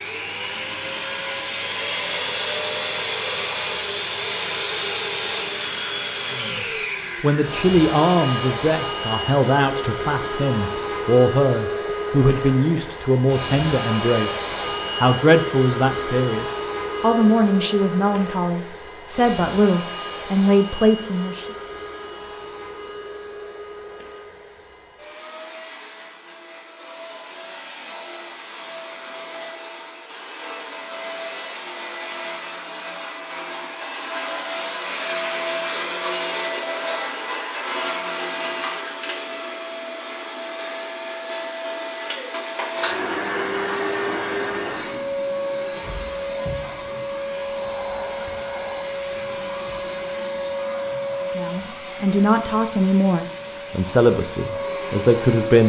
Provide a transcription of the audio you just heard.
When the chilly arms of death are held out to clasp him or her who had been used to a more tender embrace, how dreadful is that period! All the morning she was melancholy, said but little, and laid plates in her now, and do not talk any more. And celibacy, as they could have been